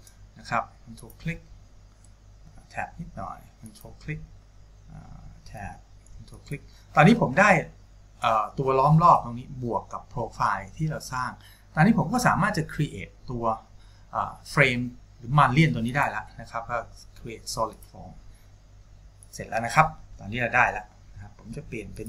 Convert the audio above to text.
นะครับCtrlคลิกแท็บนิดหน่อยCtrlคลิกแท็บCtrlคลิกตอนนี้ผมได้ตัวล้อมรอบตรงนี้บวกกับโปรไฟล์ที่เราสร้างตอนนี้ผมก็สามารถจะ create ตัวเฟรมหรือMarlianตัวนี้ได้แล้วนะครับก็ create solid form เสร็จแล้วนะครับตอนนี้เราได้แล้วนะครับผมจะเปลี่ยนเป็น